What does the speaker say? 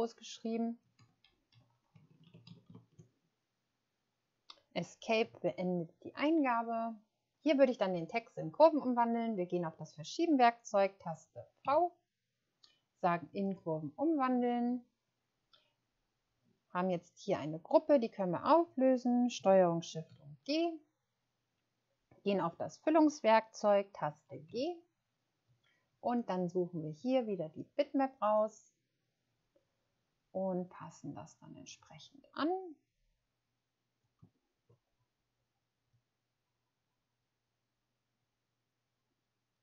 groß geschrieben. Escape beendet die Eingabe. Hier würde ich dann den Text in Kurven umwandeln. Wir gehen auf das Verschieben-Werkzeug, Taste V, sagen in Kurven umwandeln. Haben jetzt hier eine Gruppe, die können wir auflösen. Steuerung Shift und G. Gehen auf das Füllungswerkzeug, Taste G. Und dann suchen wir hier wieder die Bitmap raus und passen das dann entsprechend an.